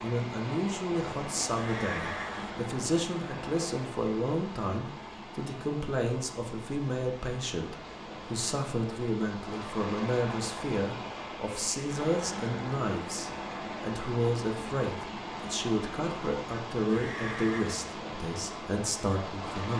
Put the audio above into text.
On an unusually hot summer day, the physician had listened for a long time to the complaints of a female patient who suffered vehemently from a nervous fear of scissors and knives, and who was afraid that she would cut her artery at the wrist and start with the